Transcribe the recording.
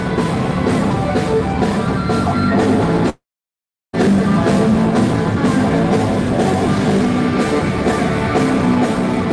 (no speech)